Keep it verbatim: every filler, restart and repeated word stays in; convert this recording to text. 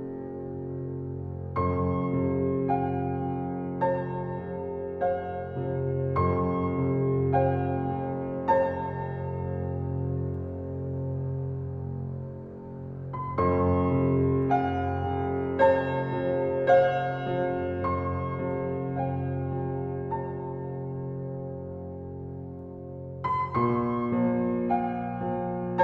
(no speech)